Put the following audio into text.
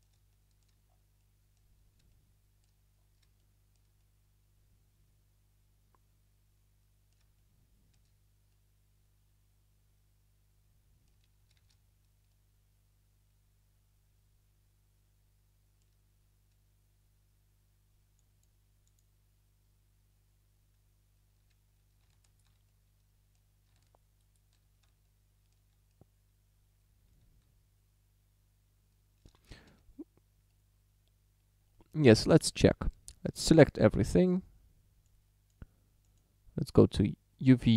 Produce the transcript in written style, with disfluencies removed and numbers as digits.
Yes, let's check. Let's select everything. Let's go to UV